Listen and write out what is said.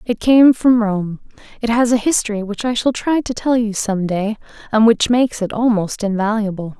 It came from Rome. It has a history which I shall try to tell you some day, and which makes it almost invaluable.